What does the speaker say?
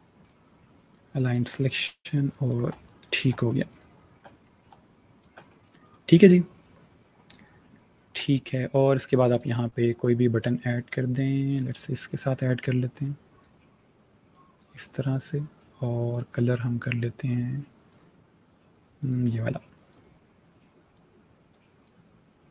Align selection और ठीक हो गया। ठीक है जी, ठीक है। और इसके बाद आप यहाँ पे कोई भी बटन ऐड कर दें। लेट्स इसके साथ ऐड कर लेते हैं इस तरह से, और कलर हम कर लेते हैं ये वाला।